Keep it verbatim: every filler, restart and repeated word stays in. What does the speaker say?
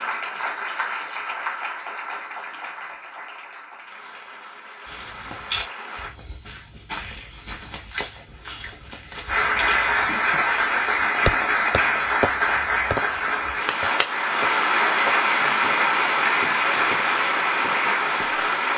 (no speech)